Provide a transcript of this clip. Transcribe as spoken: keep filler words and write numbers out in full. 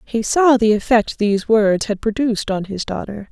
He saw the effect these words had produced on his daughter.